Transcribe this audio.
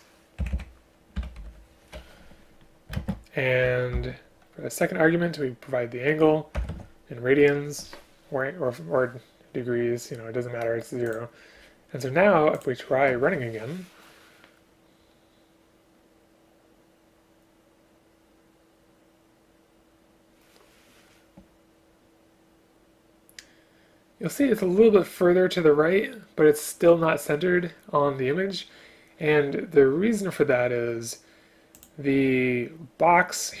And for the second argument, we provide the angle in radians or degrees, it doesn't matter, it's 0. And so now if we try running again, you'll see it's a little bit further to the right, but it's still not centered on the image. And the reason for that is the box